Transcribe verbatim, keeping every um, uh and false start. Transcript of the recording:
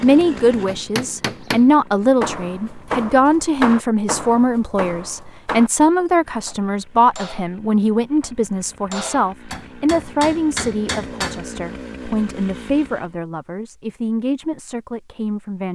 Many good wishes, and not a little trade, had gone to him from his former employers, and some of their customers bought of him when he went into business for himself in the thriving city of Colchester, point in the favor of their lovers if the engagement circlet came from Van